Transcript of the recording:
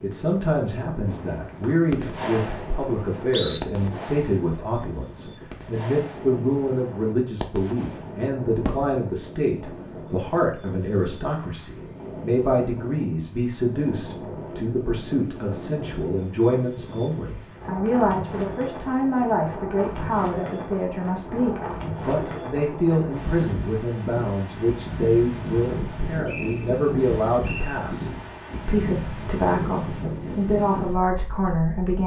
It sometimes happens that, wearied with public affairs and sated with opulence, amidst the ruin of religious belief and the decline of the state, the heart of an aristocracy may by degrees be seduced to the pursuit of sensual enjoyments only. I realized for the first time in my life the great power that the theater must be. But they feel imprisoned within bounds which they will apparently never be allowed to pass. Piece of tobacco, and bit off a large corner and began